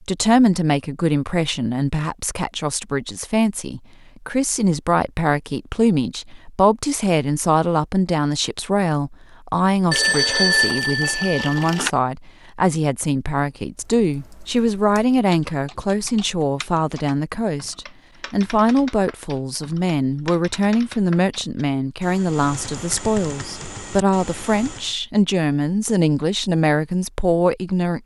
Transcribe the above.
Determined to make a good impression and perhaps catch Osterbridge's fancy, Chris, in his bright parakeet plumage, bobbed his head and sidled up and down the ship's rail, eyeing Osterbridge Horsey with his head on one side, as he had seen parakeets do. She was riding at anchor close inshore farther down the coast, and final boatfuls of men were returning from the merchantman carrying the last of the spoils. But are the French and Germans and English and Americans poor, ignorant